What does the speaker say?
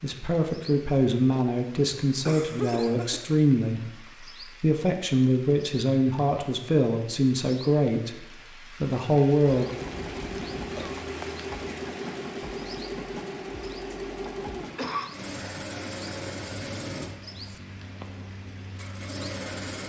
This perfect repose of manner disconcerted Raoul extremely. The affection with which his own heart was filled seemed so great, that the whole world